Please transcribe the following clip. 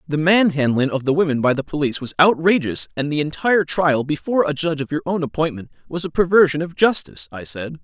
The manhandling of the women by the police was outrageous, and the entire trial before a judge of your own appointment was a perversion of justice, I said.